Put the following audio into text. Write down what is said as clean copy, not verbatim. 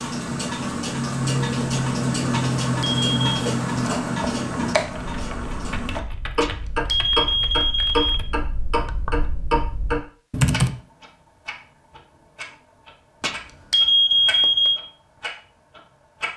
(no speech)